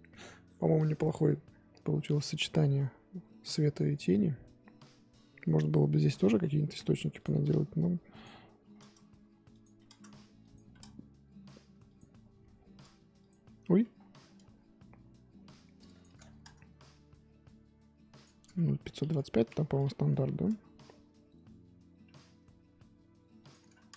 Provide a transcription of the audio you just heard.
По-моему, неплохое получилось сочетание света и тени. Можно было бы здесь тоже какие-нибудь источники понаделать, но... Ой. 525, там, по-моему, стандарт, да?